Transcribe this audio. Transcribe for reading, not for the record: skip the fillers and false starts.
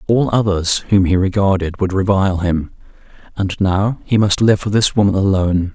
All others whom he regarded would revile him, and now he must live with this woman alone.